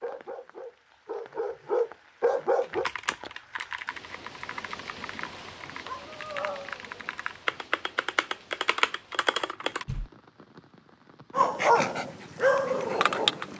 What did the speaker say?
(no speech)